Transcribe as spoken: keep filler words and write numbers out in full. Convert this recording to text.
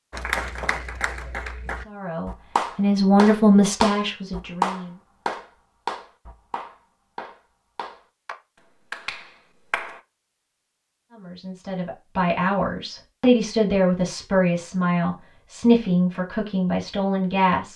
sorrow, and his wonderful mustache was a dream. Summers instead of by hours. Sadie stood there with a spurious smile, sniffing for cooking by stolen gas.